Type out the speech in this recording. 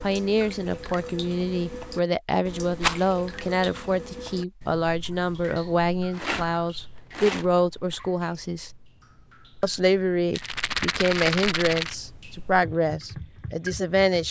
Pioneers in a poor community where the average wealth is low cannot afford to keep a large number of wagons, plows, good roads, or schoolhouses. Slavery became a hindrance to progress, a disadvantage